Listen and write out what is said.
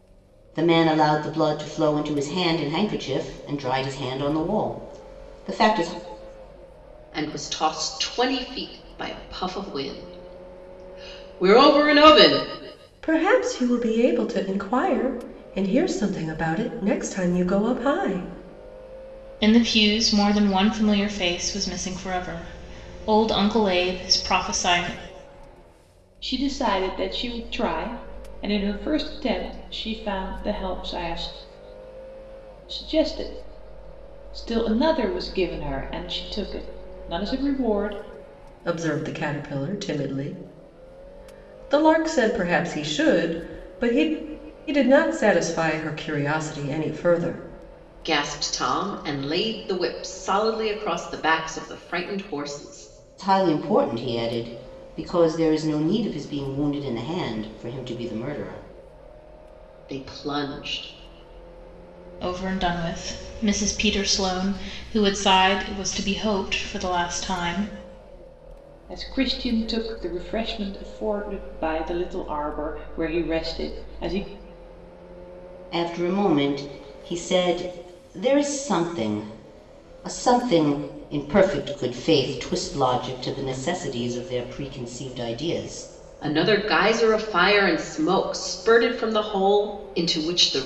The man allowed the blood to flow into his hand and handkerchief and dried his hand on the wall. The fact is, and was tossed 20 feet by a puff of wind. "We're over an oven." "Perhaps you will be able to inquire and hear something about it next time you go up high." In the pews, more than one familiar face was missing forever. Old Uncle Abe, his prophesying. She decided that she would try, and in her first attempt she found the help suggested. Still another was given her, and she took it, not as a reward, observed the caterpillar timidly. The lark said perhaps he should, but he did not satisfy her curiosity any further. Gasped Tom, and laid the whip solidly across the backs of the frightened horses. "It's highly important," he added, "because there is no need of his being wounded in the hand for him to be the murderer." They plunged. Over and done with. Mrs. Peter Sloane, who had sighed, it was to be hoped, for the last time. As Christian took the refreshment afforded by the little arbor where he rested, After a moment, he said, "There is something in perfect good faith twist logic to the necessities of their preconceived ideas." Another geyser of fire and smoke spurted from the hole into which the